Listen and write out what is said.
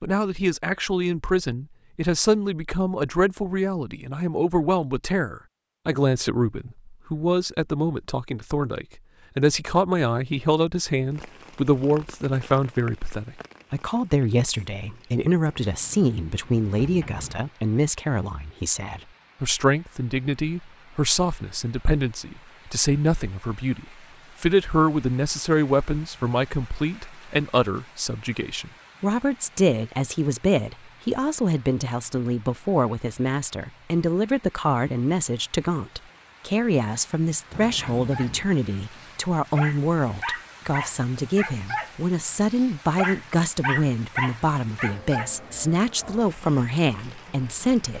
But now that he is actually in prison, it has suddenly become a dreadful reality, and I am overwhelmed with terror." I glanced at Reuben, who was at the moment talking to Thorndyke, and as he caught my eye, he held out his hand with a warmth that I found very pathetic. "I called there yesterday and interrupted a scene between Lady Augusta and Miss Caroline," he said. "Her strength and dignity, her softness and dependency, to say nothing of her beauty, fitted her with the necessary weapons for my complete and utter subjugation." Roberts did as he was bid. He also had been to Helstonleigh before with his master, and delivered the card and message to Gaunt. "Carry us from this threshold of eternity to our own world," Gough summed to give him, when a sudden violent gust of wind from the bottom of the abyss snatched the loaf from her hand and sent it